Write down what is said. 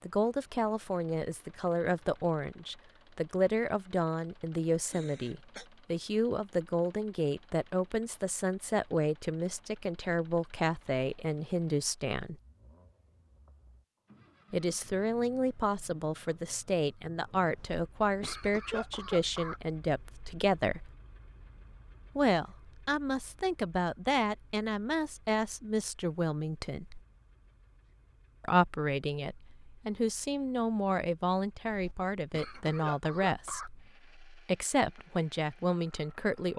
The gold of California is the color of the orange, the glitter of dawn in the Yosemite, the hue of the Golden Gate that opens the Sunset Way to mystic and terrible Cathay in Hindustan. It is thrillingly possible for the state and the art to acquire spiritual tradition and depth together. Well, I must think about that, and I must ask Mr. Wilmington, operating it, and who seemed no more a voluntary part of it than all the rest, except when Jack Wilmington curtly